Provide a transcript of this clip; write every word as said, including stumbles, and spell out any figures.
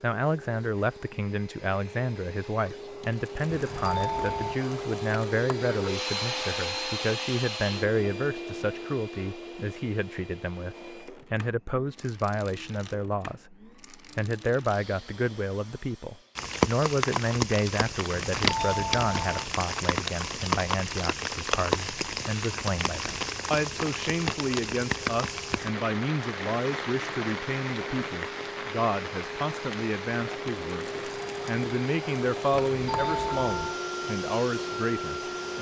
Now Alexander left the kingdom to Alexandra his wife, and depended upon it that the Jews would now very readily submit to her, because she had been very averse to such cruelty as he had treated them with, and had opposed his violation of their laws, and had thereby got the goodwill of the people. Nor was it many days afterward that his brother John had a plot laid against him by Antiochus's party, and was slain by them. Lied so shamefully against us, and by means of lies wished to retain the people, God has constantly advanced his work, and been making their following ever smaller, and ours greater,